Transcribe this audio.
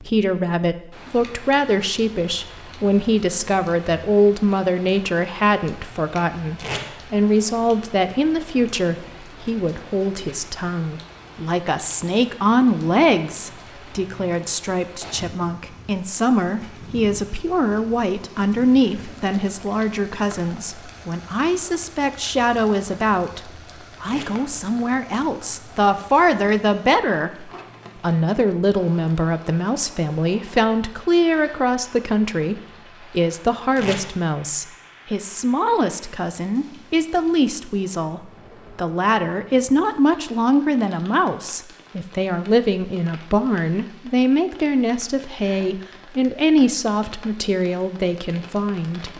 Peter Rabbit looked rather sheepish when he discovered that Old Mother Nature hadn't forgotten, and resolved that in the future he would hold his tongue. "Like a snake on legs," declared Striped Chipmunk. "In summer he is a purer white underneath than his larger cousins. When I suspect Shadow is about, I go somewhere else. The farther the better." Another little member of the Mouse family found clear across the country is the Harvest Mouse. His smallest cousin is the Least Weasel. The latter is not much longer than a mouse. If they are living in a barn, they make their nest of hay and any soft material they can find.